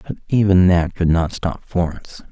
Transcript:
But even that could not stop Florence.